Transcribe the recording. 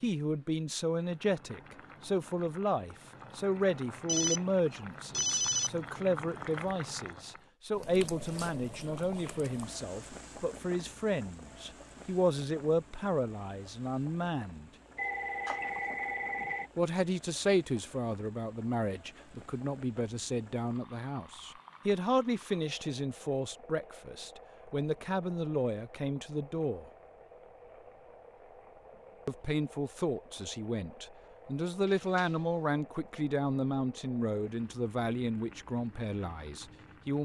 He who had been so energetic, so full of life, so ready for all emergencies, so clever at devices, so able to manage not only for himself, but for his friends. He was, as it were, paralysed and unmanned. What had he to say to his father about the marriage that could not be better said down at the house? He had hardly finished his enforced breakfast when the cab and the lawyer came to the door. Of painful thoughts as he went, and as the little animal ran quickly down the mountain road into the valley in which Granpere lies,